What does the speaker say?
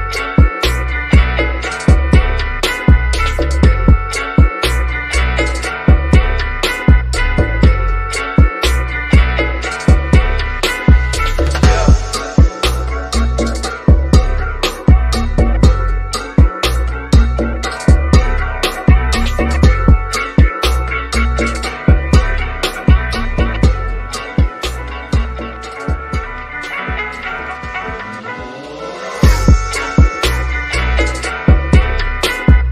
(no speech)